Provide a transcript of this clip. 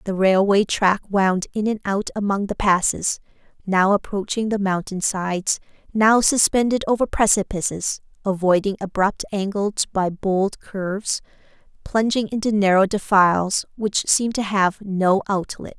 The railway track wound in and out among the passes, now approaching the mountainsides, now suspended over precipices, avoiding abrupt angles by bold curves, plunging into narrow defiles which seemed to have no outlet.